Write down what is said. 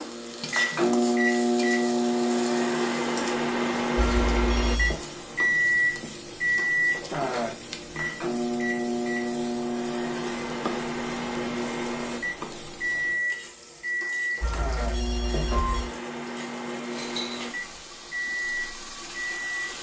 (no speech)